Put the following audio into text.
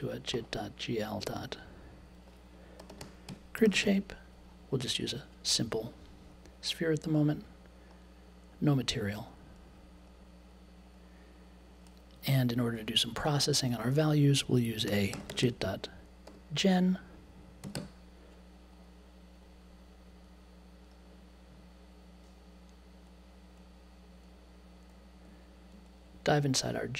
do a jit.gl. Grid shape. We'll just use a simple sphere at the moment. No material. And in order to do some processing on our values, we'll use a jit.gen. Dive inside our